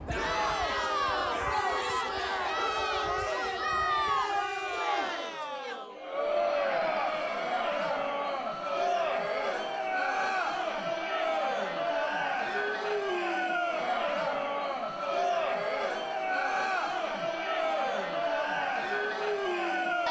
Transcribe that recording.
(no speech)